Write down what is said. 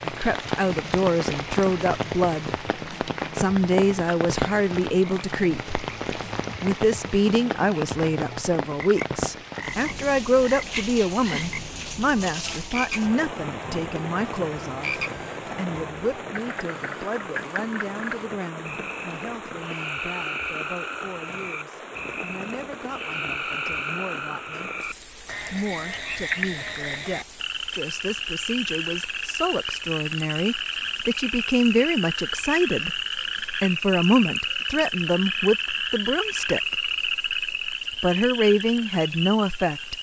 crept out of doors and throwed up blood. Some days I was hardly able to creep. With this beating I was laid up several weeks. After I growed up to be a woman, my master thought nothing of taking my clothes off, and would whip me till the blood would run down to the ground. My health remained bad for about 4 years, and I never got my health until Moore got me. Moore took me for a death. This procedure was so extraordinary that she became very much excited, and for a moment threatened them with the broomstick. But her raving had no effect,